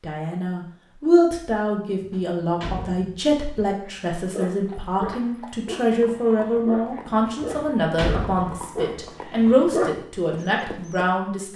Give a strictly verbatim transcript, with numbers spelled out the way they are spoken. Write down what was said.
Diana, wilt thou give me a lock of thy jet-black tresses as in parting to treasure forevermore? Conscious of another upon the spit, and roasted to a nut-brown discoloration.